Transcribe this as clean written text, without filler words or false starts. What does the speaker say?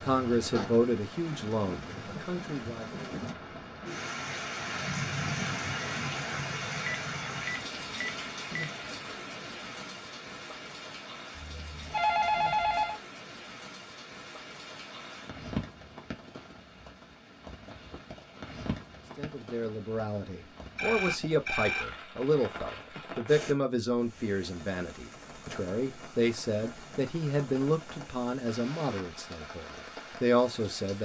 Congress had voted a huge loan, a countrywide. Extent of their liberality. Or was he a piker, a little fellow, the victim of his own fears and vanity? Contrary, they said that he had been looked upon as a moderate slaveholder. They also said that